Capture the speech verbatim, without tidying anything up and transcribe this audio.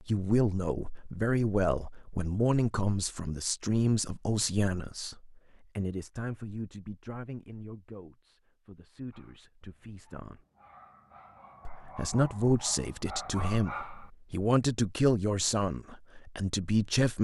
You will know very well when morning comes from the streams of Oceanus, and it is time for you to be driving in your goats for the suitors to feast on. Has not vouchsafed it to him. He wanted to kill your son, and to be chief